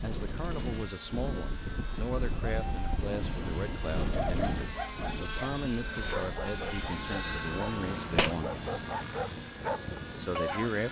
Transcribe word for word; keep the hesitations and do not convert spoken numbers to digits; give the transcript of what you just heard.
As the carnival was a small one, no other craft in the class with the Red Cloud had been entered, so Tom and Mister Sharp had to be content with the one race they wanted, so that hereafter